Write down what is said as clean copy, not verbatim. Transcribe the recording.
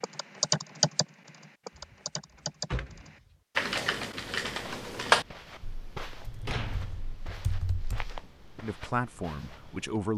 Platform which overlooks